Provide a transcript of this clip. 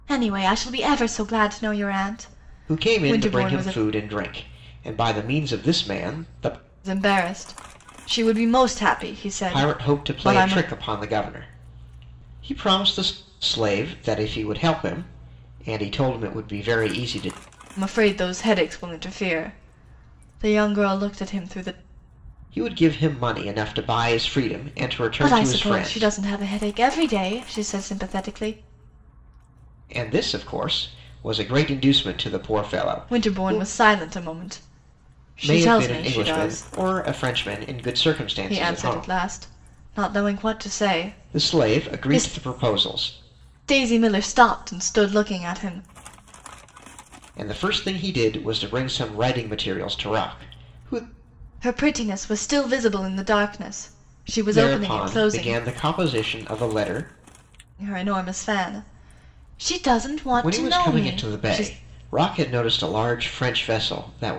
Anyway, I shall be ever so glad to know your aunt. Who came in to bring him food and drink, and by the means of this man, the was embarrassed. She would be most happy, he said. Pirate hoped to play a trick upon the governor. He promised the slave that if he would help him, and he told him it would be very easy to... I'm afraid those headaches will interfere. The young girl looked at him through the... He would give him money enough to buy his freedom and to return to his friends. But I suppose she doesn't have a headache every day, she said sympathetically. And this, of course, was a great inducement to the poor fellow. Winterbourne was silent a moment. She tells me she does. Or a Frenchman in good circumstances he answered at last, not knowing what to say. The slave agreed to the proposals. Daisy Miller stopped and stood looking at him. And the first thing he did was to bring some writing materials to Rock, who... Her prettiness was still visible in the darkness. She was opening and closing. Began the composition of a letter. Her enormous fan. She doesn't want to know me. When he was coming into the bay, Rock had noticed a large French vessel that